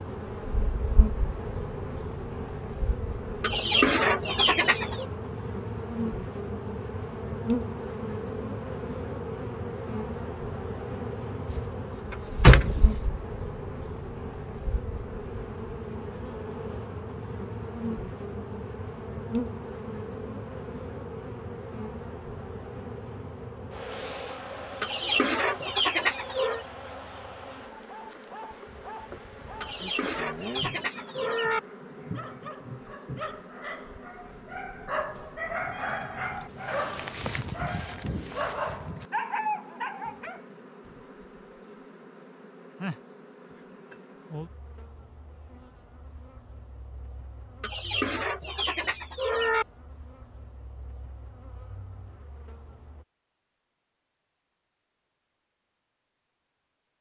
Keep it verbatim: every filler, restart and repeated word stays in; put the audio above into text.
(no speech)